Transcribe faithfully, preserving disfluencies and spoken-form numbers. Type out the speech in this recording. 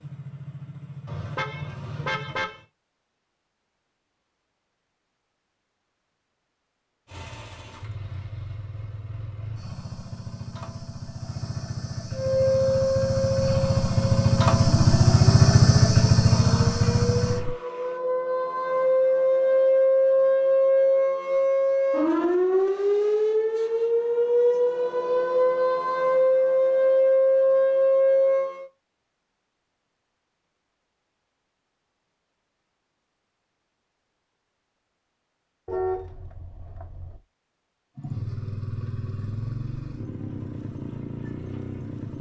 (no speech)